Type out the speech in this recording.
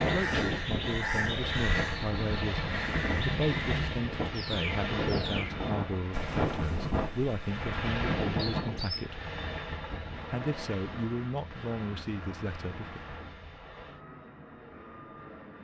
Locally, my doors there this morning by way of Lisbon. The boat which came to Torbay having brought out a cargo of potatoes will, I think, get home before the Lisbon packet. And if so, you will not long receive this letter before